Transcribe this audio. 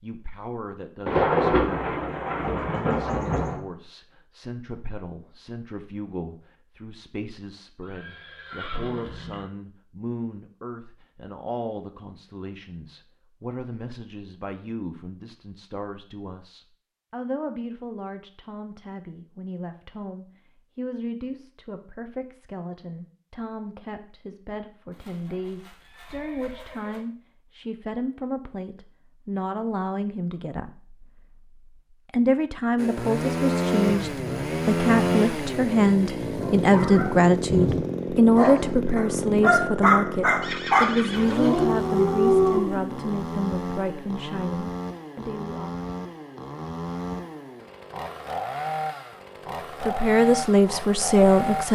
you power that does this force, centripetal, centrifugal, through spaces spread, the whole of sun, moon, earth, and all the constellations. What are the messages by you from distant stars to us? Although a beautiful large Tom tabby, when he left home, he was reduced to a perfect skeleton. Tom kept his bed for 10 days, during which time she fed him from a plate, not allowing him to get up. And every time the poultice was changed, the cat lifted her hand in evident gratitude. In order to prepare slaves for the market, it was usual to have them greased and rubbed to make them look bright and shining. A daily offering. Prepare the slaves for sale, etc.